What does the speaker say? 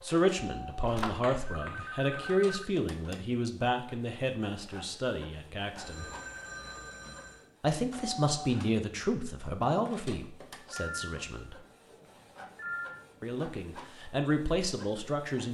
Sir Richmond, upon the hearthrug, had a curious feeling that he was back in the headmaster's study at Caxton. "I think this must be near the truth of her biography," said Sir Richmond. "You're looking at replaceable structures in